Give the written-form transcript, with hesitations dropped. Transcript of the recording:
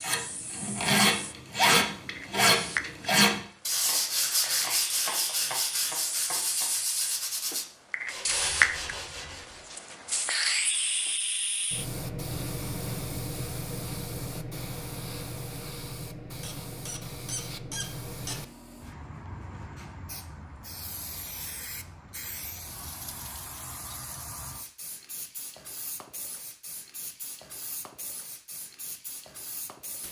(no speech)